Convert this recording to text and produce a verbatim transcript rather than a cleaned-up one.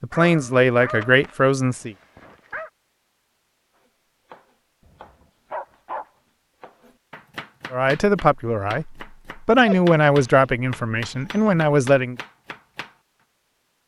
The plains lay like a great frozen sea. Eye to the popular eye, but I knew when I was dropping information and when I was letting